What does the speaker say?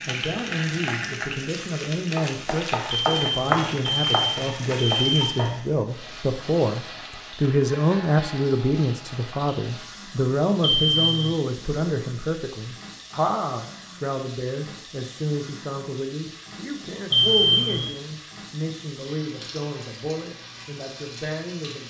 I doubt indeed, if the condition of any man is perfect before the body he inhabits is altogether obedient to his will, before, through his own absolute obedience to the Father, the realm of his own rule is put under him perfectly. "Ha!" growled the bear, as soon as he saw Uncle Wiggily. "You can't fool me again, making believe a stone is a bullet, and that your bang is a